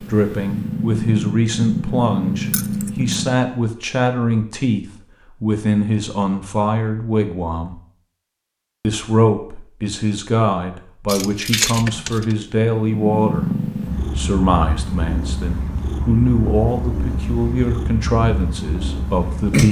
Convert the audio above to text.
Dripping with his recent plunge, he sat with chattering teeth within his unfired wigwam. This rope is his guide by which he comes for his daily water, surmised Manston, who knew all the peculiar contrivances of the beast.